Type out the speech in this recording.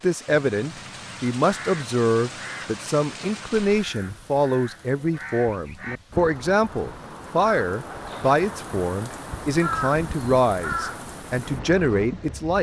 this evident, we must observe that some inclination follows every form. For example, fire, by its form, is inclined to rise and to generate its light.